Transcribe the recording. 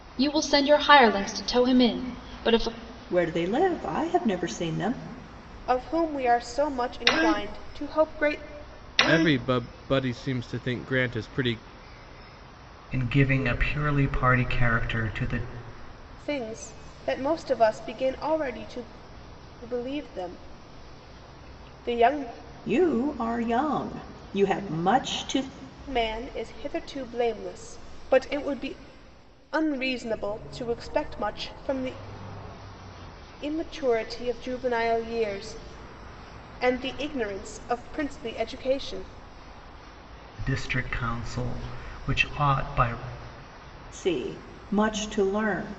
You will send your hirelings to tow him in, but if... Where do they live? I have never seen them. Of whom we are so much inclined to hope great... Everybody seems to think Grant is pretty... in giving a purely party character to the... things that most of us begin already to believe them. The young... You are young. You have much to... Man is hitherto blameless, but it would be unreasonable to expect much from the immaturity of juvenile years and the ignorance of princely education. The district council, which ought by... See, much to learn.